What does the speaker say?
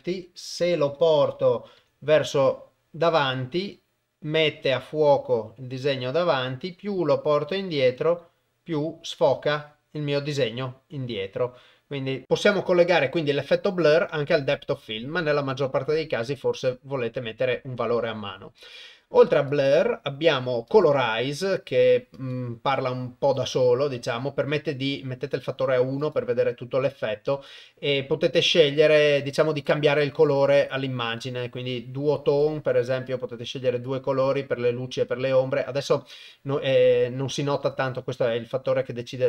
Se lo porto verso davanti mette a fuoco il disegno davanti, più lo porto indietro più sfoca il mio disegno indietro. Quindi possiamo collegare quindi l'effetto blur anche al depth of field, ma nella maggior parte dei casi forse volete mettere un valore a mano. Oltre a blur abbiamo colorize, che parla un po' da solo, diciamo, permette di mettete il fattore a 1 per vedere tutto l'effetto e potete scegliere, diciamo, di cambiare il colore all'immagine, quindi duotone per esempio, potete scegliere 2 colori per le luci e per le ombre. Adesso non si nota tanto, questo è il fattore che decide